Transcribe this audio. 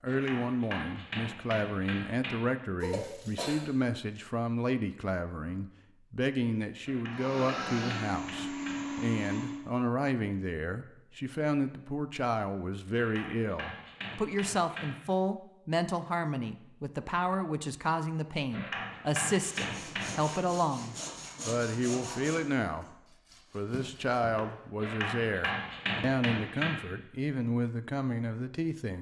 Early one morning, Miss Clavering at the rectory received a message from Lady Clavering begging that she would go up to the house, and on arriving there, she found that the poor child was very ill. Put yourself in full mental harmony with the power which is causing the pain. Assist it. Help it along. But he will feel it now, for this child was his heir. Down into comfort, even with the coming of the tea thing.